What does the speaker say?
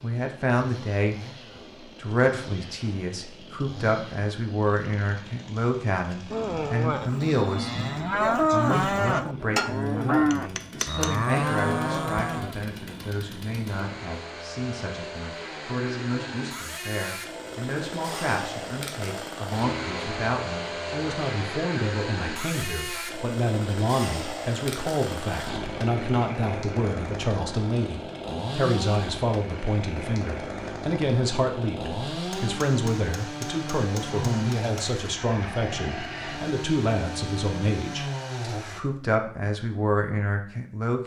We had found the day dreadfully tedious, cooped up as we were in our low cabin, and a meal was a break in the monotony. This floating banquet I will describe for the benefit of those who may not have seen such a thing, for it is a most useful affair, and no small craft should undertake a long cruise without one. I was not informed of it when I came here, but Madame Delano has recalled the fact, and I cannot doubt the word of the Charleston lady. Harry's eyes followed the pointing finger, and again his heart leaped. His friends were there, the two colonels for whom he had such a strong affection, and the two lads of his own age. Cooped up as we were in our low